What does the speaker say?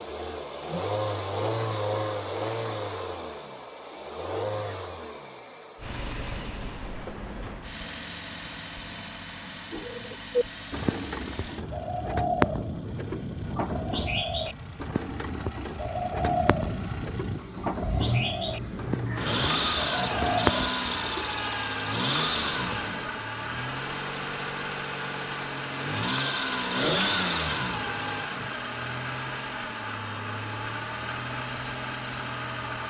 (no speech)